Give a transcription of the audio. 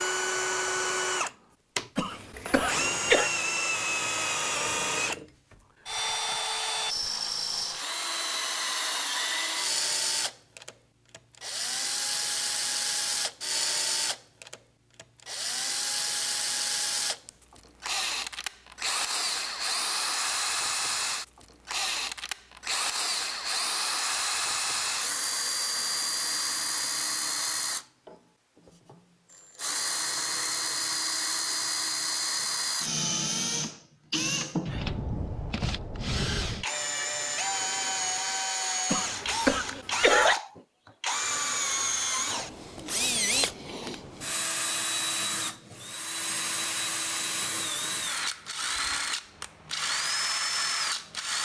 (no speech)